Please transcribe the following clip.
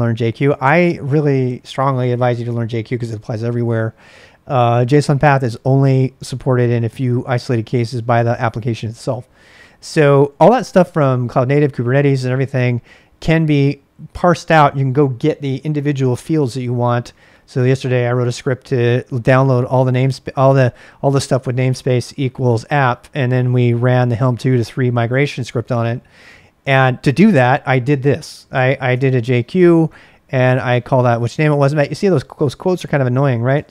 learn JQ. I really strongly advise you to learn JQ because it applies everywhere. JSON path is only supported in a few isolated cases by the application itself. So all that stuff from Cloud Native, Kubernetes, and everything can be parsed out. You can go get the individual fields that you want. So yesterday I wrote a script to download all the all the stuff with namespace equals app, and then we ran the Helm 2 to 3 migration script on it. And to do that, I did this. I did a JQ, and I call that which name it was. You see those quotes are kind of annoying, right?